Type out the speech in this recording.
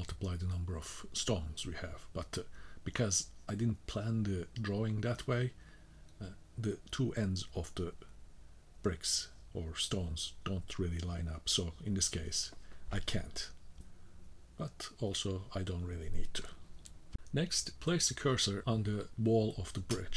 multiply the number of stones we have, but because I didn't plan the drawing that way, the two ends of the bricks or stones don't really line up, so in this case I can't, but also I don't really need to. Next, place the cursor on the wall of the bridge.